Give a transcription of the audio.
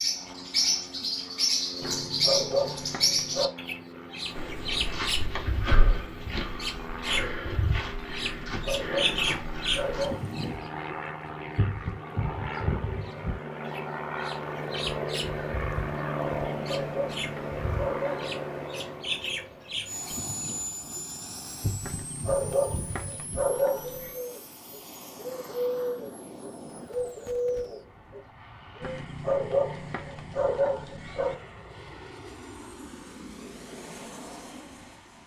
(no speech)